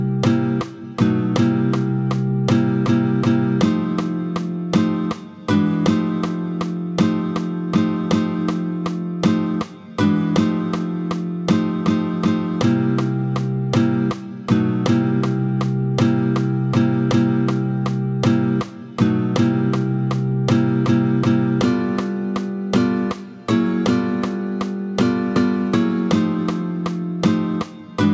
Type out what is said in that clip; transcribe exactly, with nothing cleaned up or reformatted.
(no speech)